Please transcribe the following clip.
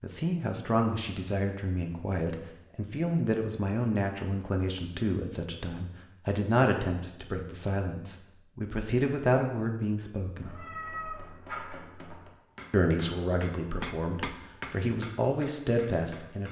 But seeing how strongly she desired to remain quiet, and feeling that it was my own natural inclination too at such a time, I did not attempt to break the silence. We proceeded without a word being spoken. Journeys were ruggedly performed, for he was always steadfast in a